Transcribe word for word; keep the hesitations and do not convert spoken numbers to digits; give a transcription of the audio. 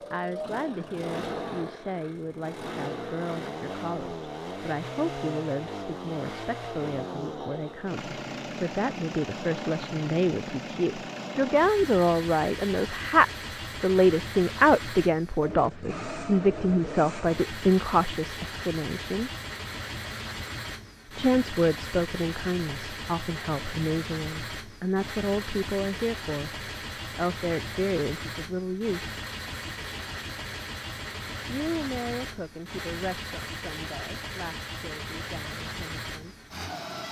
I was glad to hear you say you would like to have girls at your college, but I hope you will learn to speak more respectfully of them before they come, for that will be the first lesson they will teach you. Your gowns are all right, and those hats the latest thing out, began poor Dolphus, convicting himself by the incautious exclamation. Chance words spoken in kindness often help amazingly, and that's what old people are here for, else their experience is of little use. You will marry a cook and keep a restaurant someday, laughed Josie down at Tennyson.